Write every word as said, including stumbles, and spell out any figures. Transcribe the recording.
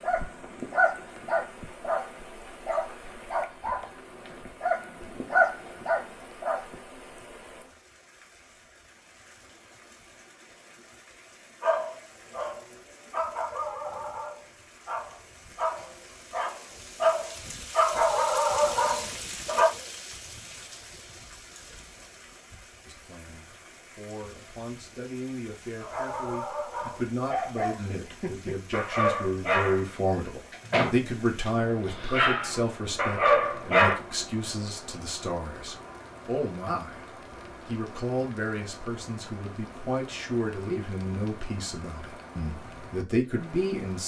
Upon studying the affair carefully, he could not but admit that the objections were very formidable. They could retire with perfect self-respect and make excuses to the stars. Oh my! He recalled various persons who would be quite sure to leave him no peace about it. Mm. That they could be in